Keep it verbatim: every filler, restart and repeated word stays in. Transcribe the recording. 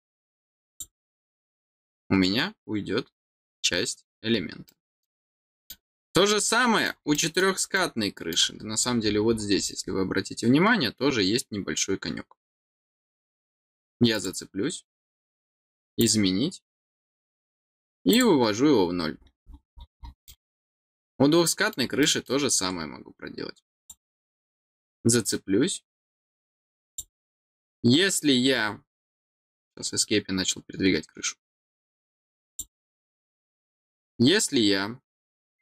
у меня уйдет часть элемента. То же самое у четырехскатной крыши. На самом деле вот здесь, если вы обратите внимание, тоже есть небольшой конек. Я зацеплюсь, изменить и вывожу его в ноль. У двухскатной крыши то же самое могу проделать. Зацеплюсь. Если я... Сейчас Escape начал передвигать крышу. Если я